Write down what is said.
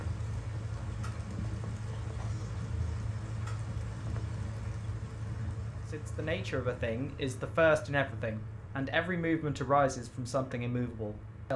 Since the nature of a thing is the first in everything, and every movement arises from something immovable.